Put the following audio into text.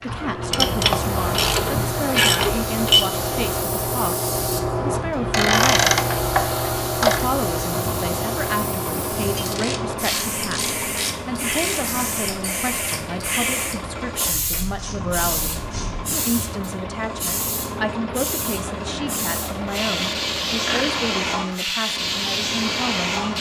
The cat struck with this remark, let the sparrow down and began to wash his face with his paw. The sparrow flew away. His followers in this place ever afterwards paid great respect to cats, and supported the hospital in question by public subscriptions of much liberality. In instance of attachment, I can quote the case of a she-cat of my own, which always waited for me in the passage when I was home one evening.